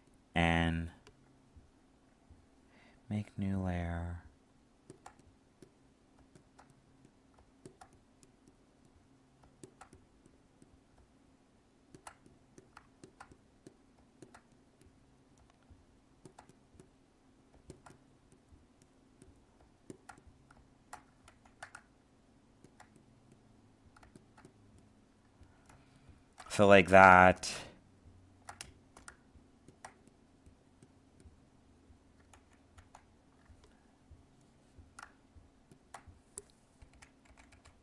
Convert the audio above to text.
and make new layer. So like that.